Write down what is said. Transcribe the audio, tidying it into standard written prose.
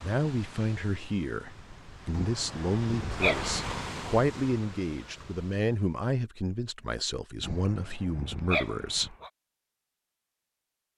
Now we find her here, in this lonely place, quietly engaged with a man whom I have convinced myself is one of Hume's murderers.